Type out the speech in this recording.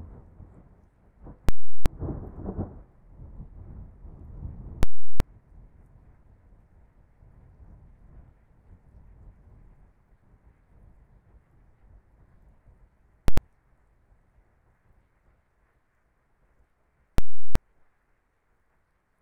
(no speech)